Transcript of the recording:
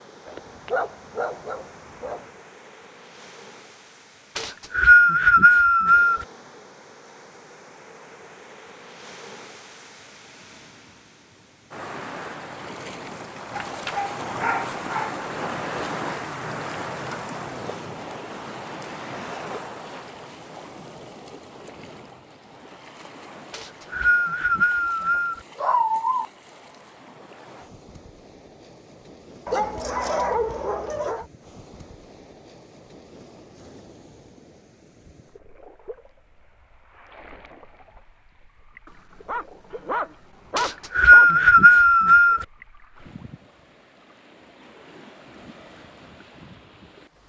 (no speech)